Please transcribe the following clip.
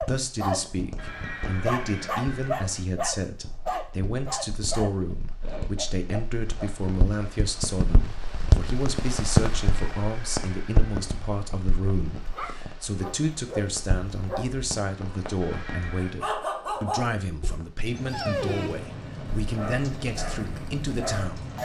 Thus did he speak, and they did even as he had said. They went to the storeroom, which they entered before Melanthius saw them, for he was busy searching for arms in the innermost part of the room. So the two took their stand on either side of the door and waited. To drive him from the pavement and doorway, we can then get through into the town.